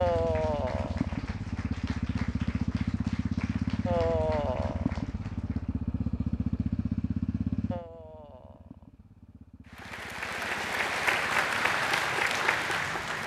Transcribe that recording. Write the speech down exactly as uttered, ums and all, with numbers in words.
(no speech)